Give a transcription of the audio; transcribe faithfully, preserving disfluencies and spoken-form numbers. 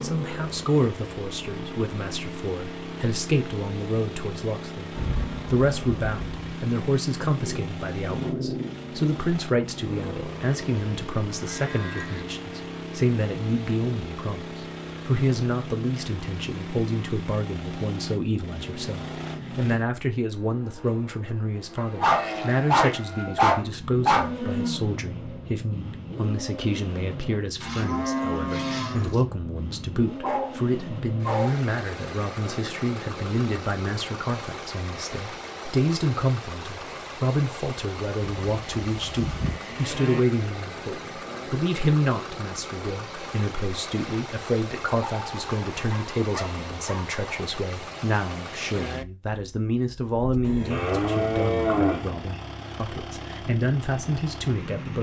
Some half-score of the foresters, with Master Ford, had escaped along the road towards Locksley. The rest were bound, and their horses confiscated by the outlaws. So the Prince writes to the Abbot, asking him to promise the second of the conditions, saying that it need be only a promise, for he has not the least intention of holding to a bargain with one so evil as yourself, and that after he has won the throne from Henry his father, matters such as these will be disposed of by his soldiery, if need. On this occasion they appeared as friends, however, and welcome ones to boot, for it had been no mere matter that Robin's history had been ended by Master Carfax on this day. Dazed and confounded, Robin faltered rather than walked to reach Stuteley, who stood awaiting him in the court. "Believe him not, Master Will," interposed Stuteley, afraid that Carfax was going to turn the tables on them in some treacherous way. "Now, surely, that is the meanest of all the mean deeds which you have done," cried Robin, pockets, and unfastened his tunic at the bow.